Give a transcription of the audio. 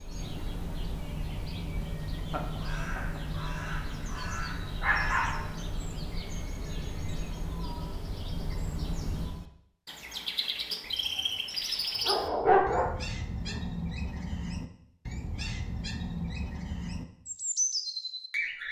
(no speech)